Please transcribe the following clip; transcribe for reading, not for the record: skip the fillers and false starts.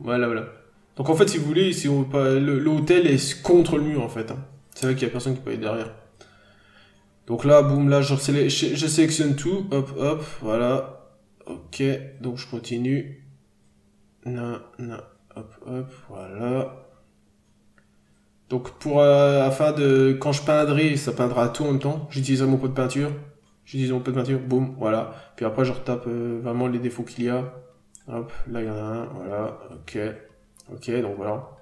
Voilà, voilà. Donc en fait, si vous voulez, si on, le hôtel est contre le mur en fait. Hein. C'est vrai qu'il y a personne qui peut aller derrière. Donc là, boum, là, je sélectionne tout. Hop, hop, voilà. Ok, donc je continue. Hop, hop, voilà. Donc pour afin de quand je peindrai, ça peindra tout en même temps. J'utiliserai mon pot de peinture. Boum, voilà. Puis après, je retape vraiment les défauts qu'il y a. Hop, là il y en a un, voilà. Ok, donc voilà.